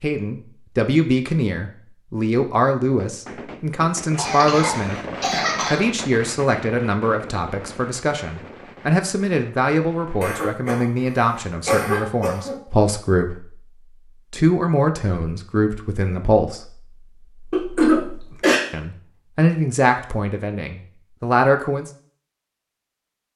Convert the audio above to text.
Hayden W.B. Kinnear, Leo R. Lewis, and Constance Barlow Smith have each year selected a number of topics for discussion and have submitted valuable reports recommending the adoption of certain reforms. Pulse group. 2 or more tones grouped within the pulse. And an exact point of ending. The latter coincidence